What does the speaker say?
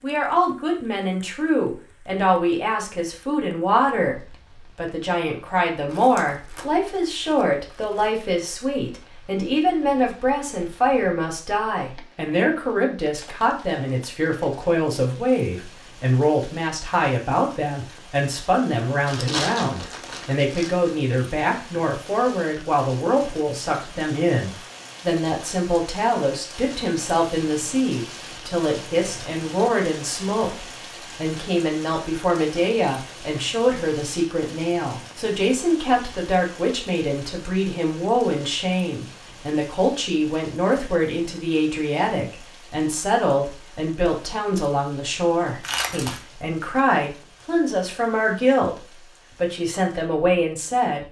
We are all good men and true, and all we ask is food and water." But the giant cried the more, "Life is short, though life is sweet, and even men of brass and fire must die." And there Charybdis caught them in its fearful coils of wave, and rolled mast high about them, and spun them round and round, and they could go neither back nor forward while the whirlpool sucked them in. Then that simple Talus dipped himself in the sea, till it hissed and roared and smote, and came and knelt before Medea, and showed her the secret nail. So Jason kept the dark witch maiden to breed him woe and shame, and the Colchi went northward into the Adriatic, and settled, and built towns along the shore, and cried, "Cleanse us from our guilt." But she sent them away and said,